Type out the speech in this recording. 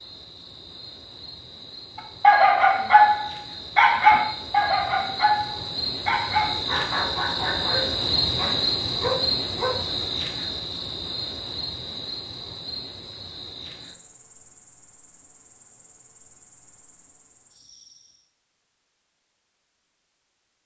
(no speech)